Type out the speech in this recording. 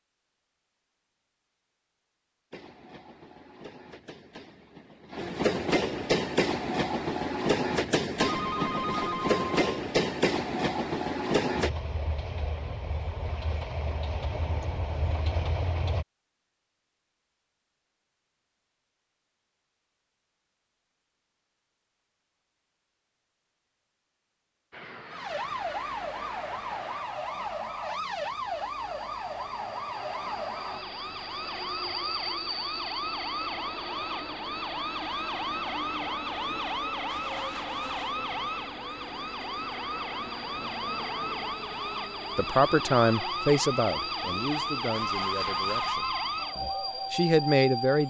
The proper time, face about, and use the guns in the other direction. She had made a very